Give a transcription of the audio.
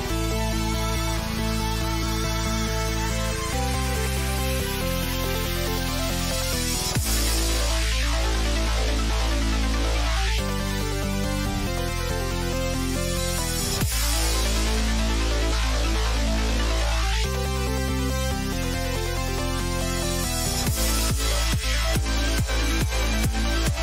(no speech)